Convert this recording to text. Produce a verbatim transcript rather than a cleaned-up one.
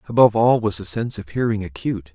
Above all was the sense of hearing acute.